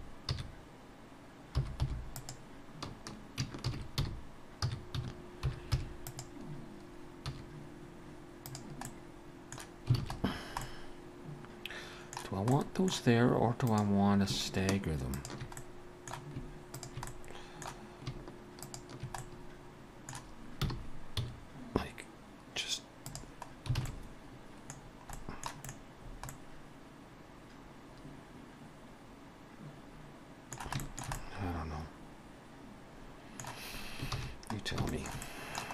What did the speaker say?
Do I want those there, or do I want to stagger them? Like, just... I don't know. You tell me.